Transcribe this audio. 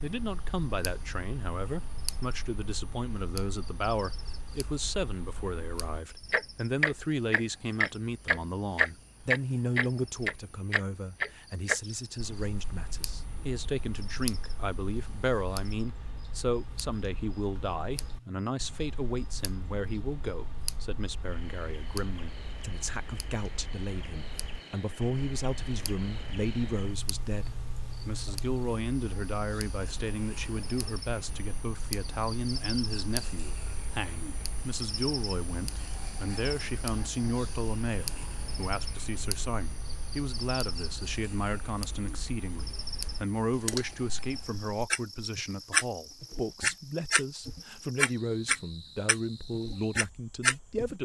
They did not come by that train, however, much to the disappointment of those at the Bower. It was 7 before they arrived, and then the 3 ladies came out to meet them on the lawn. Then he no longer talked of coming over, and his solicitors arranged matters. He has taken to drink, I believe. Beryl, I mean. So someday he will die, and a nice fate awaits him where he will go, said Miss Berengaria grimly. An attack of gout delayed him, and before he was out of his room, Lady Rose was dead. Mrs. Gilroy ended her diary by stating that she would do her best to get both the Italian and his nephew hanged. Mrs. Gilroy went, and there she found Signor Tolomeo, who asked to see Sir Simon. He was glad of this, as she admired Coniston exceedingly, and moreover wished to escape from her awkward position at the hall. Books, letters, from Lady Rose, from Dalrymple, Lord Lackington, the evidence.